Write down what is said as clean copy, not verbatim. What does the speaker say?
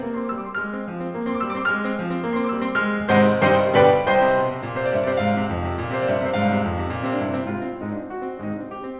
(no speech)